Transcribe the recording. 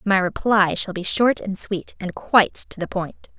My reply shall be short and sweet, and quite to the point.